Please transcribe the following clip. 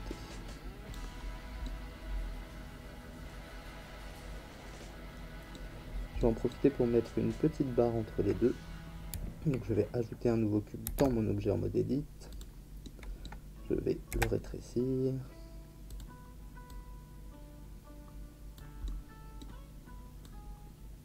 Je vais en profiter pour mettre une petite barre entre les deux. Donc je vais ajouter un nouveau cube dans mon objet en mode edit. Je vais le rétrécir.